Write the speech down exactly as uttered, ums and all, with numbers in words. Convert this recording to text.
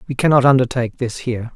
We cannot undertake this here.